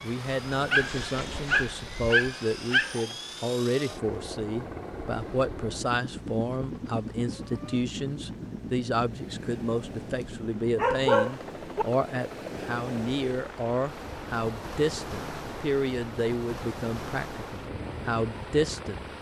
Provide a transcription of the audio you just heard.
We had not the presumption to suppose that we could already foresee by what precise form of institutions these objects could most effectually be attained, or at how near or how distant period they would become practicable. How distant